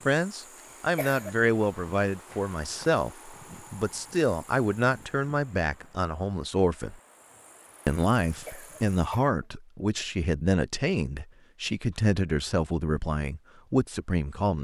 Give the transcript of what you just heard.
Friends, I'm not very well provided for myself, but still I would not turn my back on a homeless orphan. In life, in the heart which she had then attained, she contented herself with replying with supreme calmness,